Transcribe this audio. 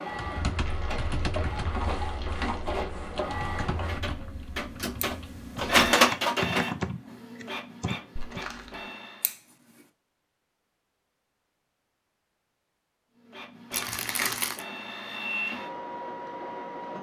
(no speech)